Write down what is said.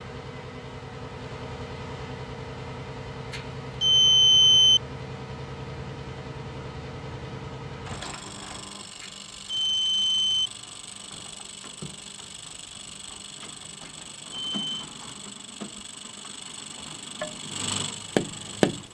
(no speech)